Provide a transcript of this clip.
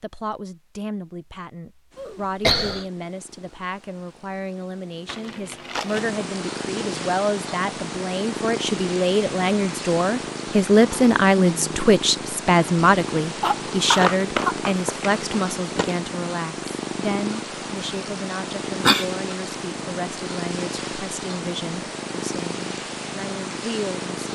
The plot was damnably patent. Roddy proving a menace to the pack and requiring elimination, his murder had been decreed, as well as that the blame for it should be laid at Lanyard's door. His lips and eyelids twitched spasmodically. He shuddered, and his flexed muscles began to relax. Then, in the shape of an object on the floor near his feet arrested Lanyard's questing vision of Sandy. Lanyard wheeled and